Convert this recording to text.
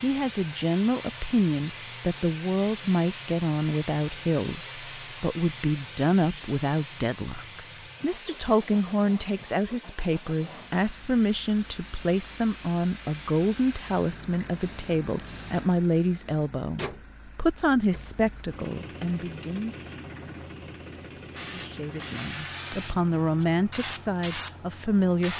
He has a general opinion that the world might get on without hills, but would be done up without deadlocks. Mr. Tulkinghorn takes out his papers, asks permission to place them on a golden talisman of a table at my lady's elbow, puts on his spectacles, and begins shaded line upon the romantic side of familiar